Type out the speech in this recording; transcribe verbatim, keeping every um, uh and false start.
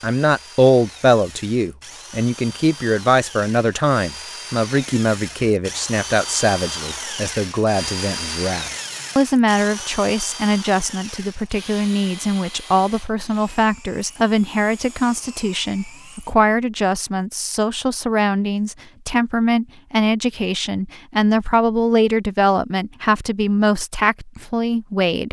I'm not old fellow to you, and you can keep your advice for another time." Mavriki Mavrikeyevich snapped out savagely, as though glad to vent his wrath. It was a matter of choice and adjustment to the particular needs in which all the personal factors of inherited constitution, acquired adjustments, social surroundings, temperament, and education, and their probable later development have to be most tactfully weighed.